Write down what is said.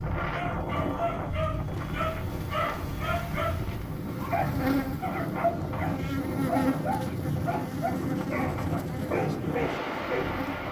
(no speech)